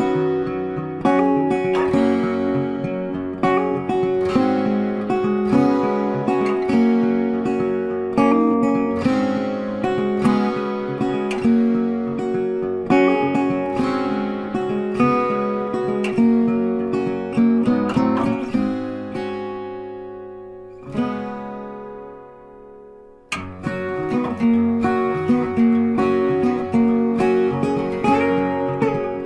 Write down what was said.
(no speech)